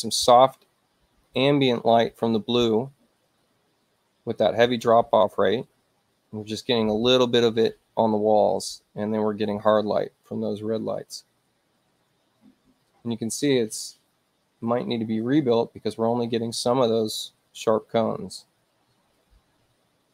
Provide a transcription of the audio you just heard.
some soft ambient light from the blue with that heavy drop-off rate. We're just getting a little bit of it on the walls, and then we're getting hard light from those red lights. And you can see it might need to be rebuilt because we're only getting some of those sharp cones.